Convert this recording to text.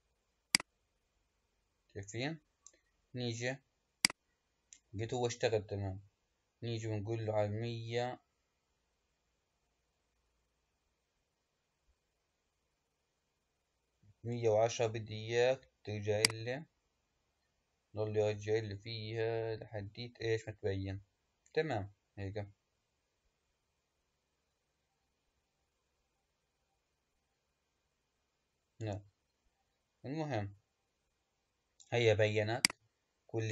شايفين؟ نيجي لقيت هو اشتغل تمام، نيجي ونقول له على 100 110 بدي اياك ترجع لي، ضل يرجع لي فيها لحديت ايش ما تبين. تمام هيك. نعم المهم هي بينت